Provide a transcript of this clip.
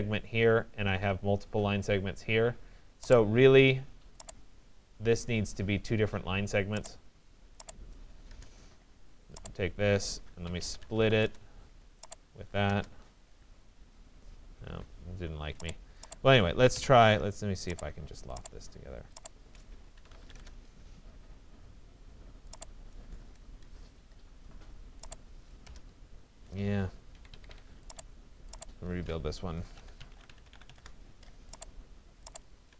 segment here, and I have multiple line segments here. So really, this needs to be 2 different line segments. Take this, and let me split it with that. No, it didn't like me. Well, anyway, let me see if I can just loft this together. Yeah. Rebuild this one.